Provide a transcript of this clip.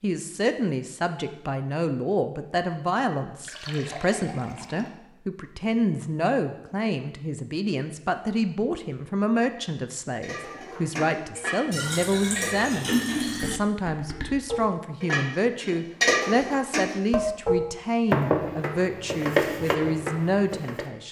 He is certainly subject by no law but that of violence to his present master, who pretends no claim to his obedience but that he bought him from a merchant of slaves, whose right to sell him never was examined, but sometimes too strong for human virtue. Let us at least retain a virtue where there is no temptation.